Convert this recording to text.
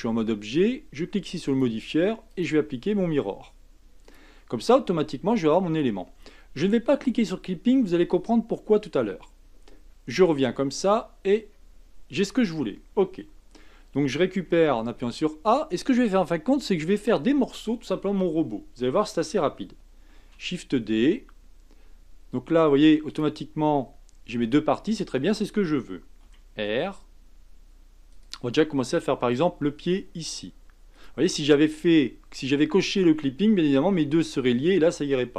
Je suis en mode objet, je clique ici sur le modifier et je vais appliquer mon mirror. Comme ça, automatiquement, je vais avoir mon élément. Je ne vais pas cliquer sur clipping, vous allez comprendre pourquoi tout à l'heure. Je reviens comme ça et j'ai ce que je voulais. OK. Donc je récupère en appuyant sur A. Et ce que je vais faire en fin de compte, c'est que je vais faire des morceaux, tout simplement mon robot. Vous allez voir, c'est assez rapide. Shift D. Donc là, vous voyez, automatiquement, j'ai mes deux parties. C'est très bien, c'est ce que je veux. R. On va déjà commencer à faire par exemple le pied ici. Vous voyez, si j'avais coché le clipping, bien évidemment, mes deux seraient liés et là, ça irait pas.